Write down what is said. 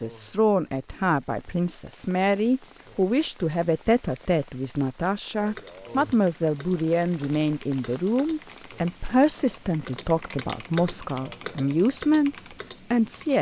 is thrown at her by Princess Mary, who wished to have a tête-à-tête with Natasha, Mademoiselle Bourienne remained in the room and persistently talked about Moscow's amusements and siesta.